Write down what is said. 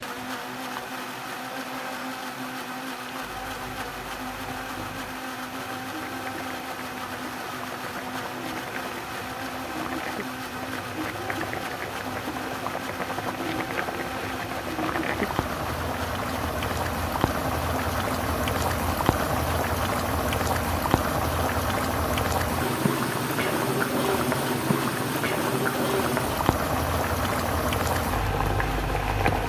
(no speech)